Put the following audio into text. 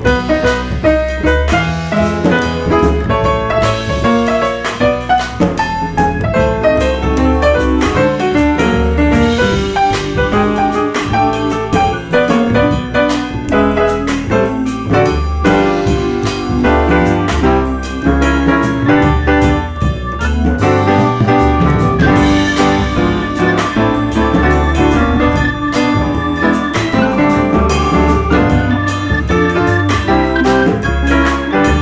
(no speech)